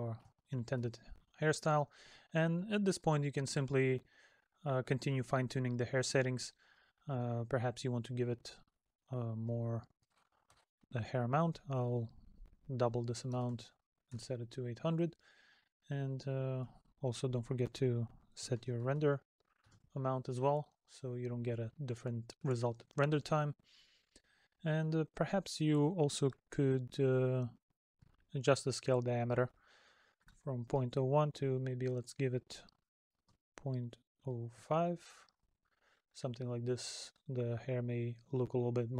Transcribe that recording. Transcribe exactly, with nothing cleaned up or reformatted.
your intended hairstyle. And at this point you can simply uh, continue fine-tuning the hair settings. Uh, perhaps you want to give it uh, more the hair amount. I'll double this amount and set it to eight hundred. And uh, also don't forget to set your render amount as well, so you don't get a different result at render time. And uh, perhaps you also could uh, adjust the scale diameter from zero point zero one to maybe let's give it zero point zero five, something like this. The hair may look a little bit